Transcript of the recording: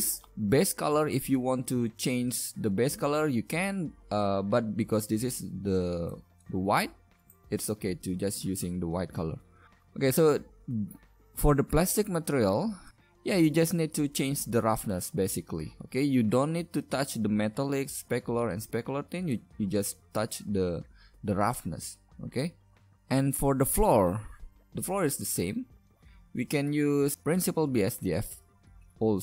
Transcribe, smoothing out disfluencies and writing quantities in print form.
base color. If you want to change the base color, you can, but because this is the white, it's okay to just using the white color. Okay, so for the plastic material, yeah, you just need to change the roughness basically. Okay, you don't need to touch the metallic, specular, and specular thing. You just touch the roughness. Okay, and for the floor is the same. We can use Principal BSDF also.